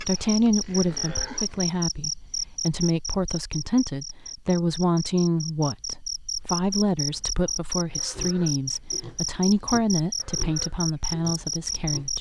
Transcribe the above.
D'Artagnan would have been perfectly happy, and to make Porthos contented, there was wanting, what? 5 letters to put before his 3 names, a tiny coronet to paint upon the panels of his carriage.